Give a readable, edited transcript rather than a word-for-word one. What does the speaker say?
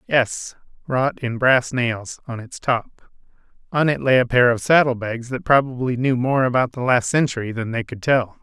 S, wrought in brass nails on its top. On it lay a pair of saddlebags that probably knew more about the last century than they could tell.